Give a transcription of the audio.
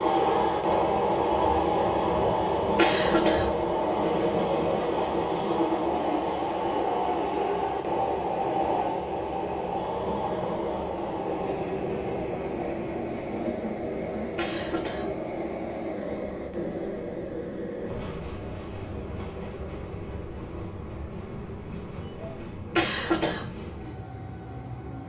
(no speech)